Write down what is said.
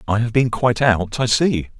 I have been quite out, I see.